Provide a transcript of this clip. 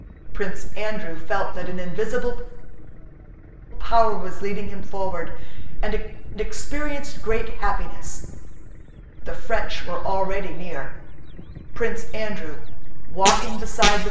Prince Andrew felt that an invisible power was leading him forward, and experienced great happiness. The French were already near. Prince Andrew, walking beside the